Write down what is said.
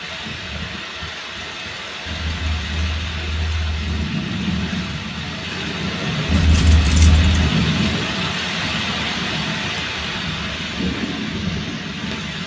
(no speech)